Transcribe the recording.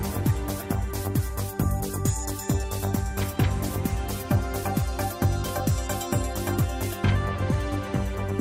(no speech)